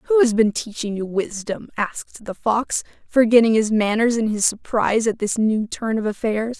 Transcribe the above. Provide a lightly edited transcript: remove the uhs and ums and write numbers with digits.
"Who has been teaching you wisdom?" asked the fox, forgetting his manners in his surprise at this new turn of affairs.